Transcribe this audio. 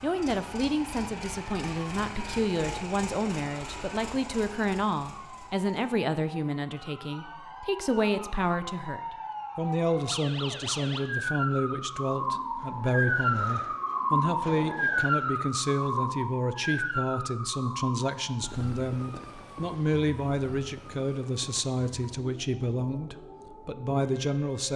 Knowing that a fleeting sense of disappointment is not peculiar to one's own marriage, but likely to occur in all, as in every other human undertaking, takes away its power to hurt. From the elder son was descended the family which dwelt at Berry Pomeroy. Unhappily, it cannot be concealed that he bore a chief part in some transactions condemned, not merely by the rigid code of the society to which he belonged, but by the general